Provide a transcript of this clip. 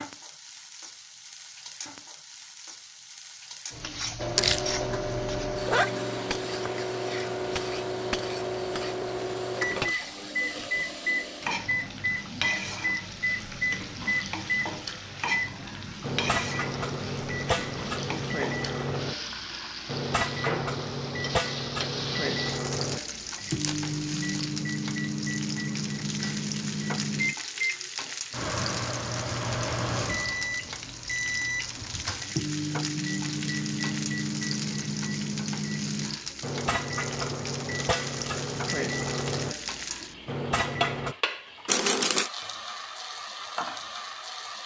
(no speech)